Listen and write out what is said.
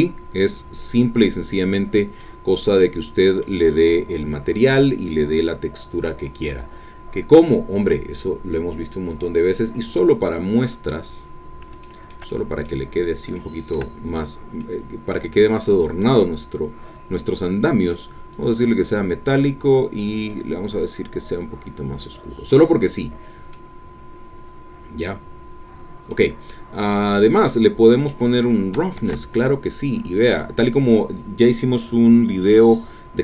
Es simple y sencillamente cosa de que usted le dé el material y le dé la textura que quiera. ¿Que cómo? Hombre, eso lo hemos visto un montón de veces, y solo para muestras, solo para que le quede así un poquito más, para que quede más adornado nuestros andamios, vamos a decirle que sea metálico y le vamos a decir que sea un poquito más oscuro, solo porque sí. Ya. Ok. Además, le podemos poner un roughness, claro que sí. Y vea, tal y como ya hicimos un video